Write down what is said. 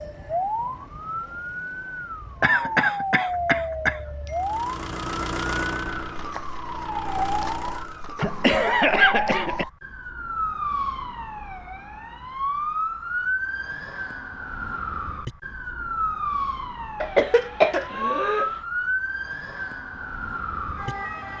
(no speech)